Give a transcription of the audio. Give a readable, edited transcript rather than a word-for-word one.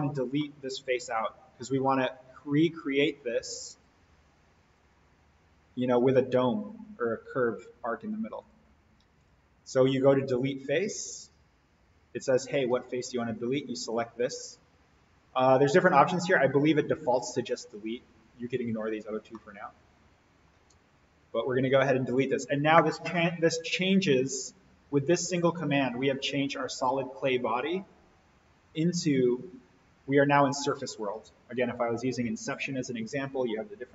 and delete this face out because we want to recreate this, you know, with a dome or a curve arc in the middle. So you go to delete face. It says, hey, what face do you want to delete? You select this. There's different options here. I believe it defaults to just delete. You can ignore these other two for now. But we're going to go ahead and delete this. And now this changes, with this single command, we have changed our solid clay body into, we are now in surface world. Again, if I was using Inception as an example, you have the different